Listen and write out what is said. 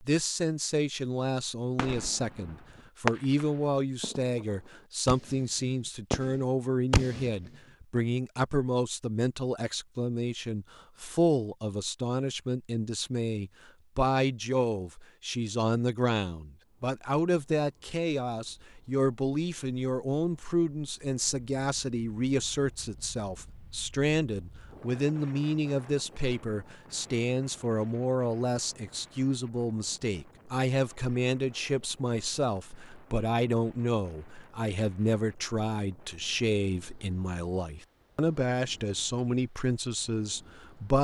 This sensation lasts only a second, for even while you stagger, something seems to turn over in your head, bringing uppermost the mental exclamation, full of astonishment and dismay, "By Jove, she's on the ground." But out of that chaos, your belief in your own prudence and sagacity reasserts itself. Stranded within the meaning of this paper stands for a more or less excusable mistake. I have commanded ships myself, but I don't know. I have never tried to shave in my life. Unabashed as so many princesses, but